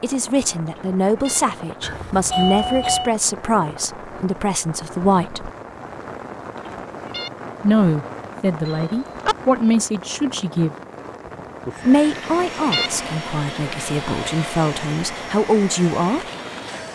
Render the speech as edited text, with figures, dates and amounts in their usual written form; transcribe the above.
It is written that the noble savage must never express surprise in the presence of the white. No, said the lady. What message should she give? May I ask, inquired Lady Theobald in fell tones, how old you are?